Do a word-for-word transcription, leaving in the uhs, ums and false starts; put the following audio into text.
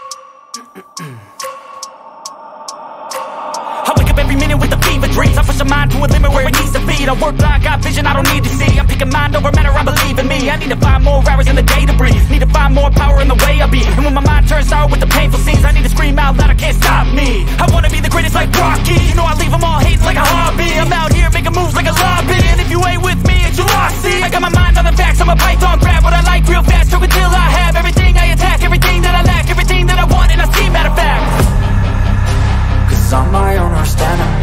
I wake up every minute with the fever dreams. I push my mind to a limit where it needs to be. I work blind, got vision I don't need to see. I'm picking mind over matter, I believe in me. I need to find more hours in the day to breathe. Need to find more power in the way I be. And when my mind turns sour with the painful scenes, I need to scream out loud, I can't stop me. I wanna be the greatest like Rocky. You know I leave them all hating like a hobby. I'm out here making moves like a lobby. And if you ain't with me, it's your loss, see. I got my mind on the facts, I'm a python, grab what I like real fast. Stroke until I have everything I attack, everything that I lack, everything that I want, and I see, matter of fact, 'cause I'm my own worst enemy.